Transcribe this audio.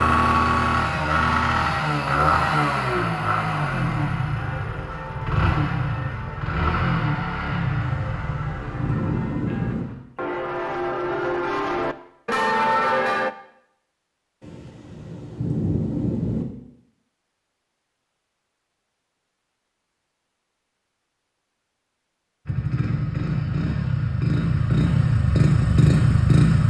(no speech)